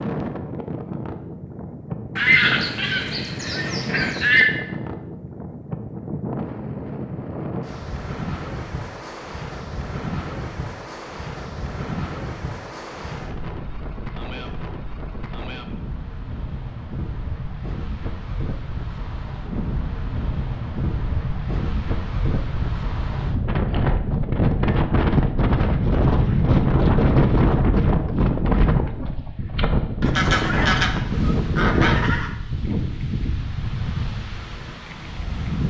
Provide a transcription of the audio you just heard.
(no speech)